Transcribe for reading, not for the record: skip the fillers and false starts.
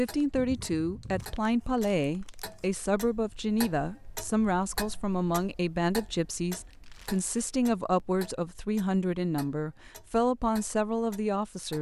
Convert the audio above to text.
1532, at Plainpalais, a suburb of Geneva, some rascals from among a band of gypsies, consisting of upwards of 300 in number, fell upon several of the officers